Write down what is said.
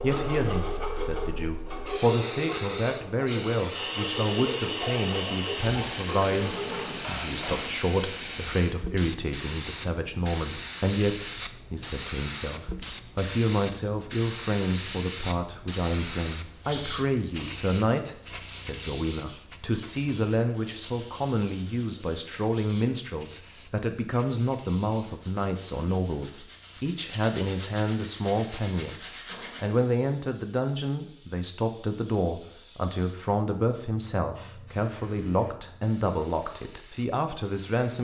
"Yet hear me," said the Jew, "for the sake of that very wealth which thou wouldst obtain at the expense of thy—" He stopped short, afraid of irritating the savage Norman. "And yet," he said to himself, "I feel myself ill framed for the part which I am playing." "I pray you, Sir Knight," said Rowena, "to cease a language so commonly used by strolling minstrels that it becomes not the mouth of knights or nobles." Each had in his hand a small pannier, and when they entered the dungeon they stopped at the door, until Front de Bœuf himself carefully locked and double locked it. "See after this ransom